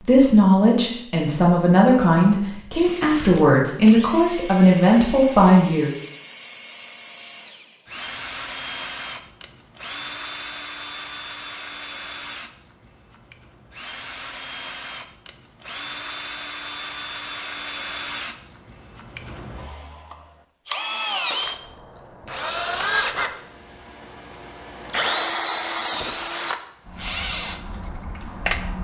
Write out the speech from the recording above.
This knowledge, and some of another kind, came afterwards in the course of an eventful 5 years.